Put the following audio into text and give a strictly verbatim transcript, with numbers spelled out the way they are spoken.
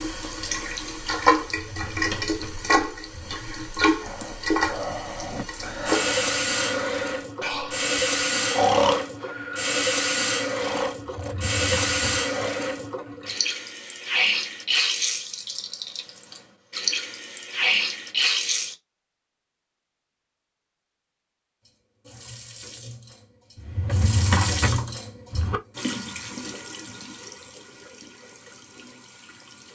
(no speech)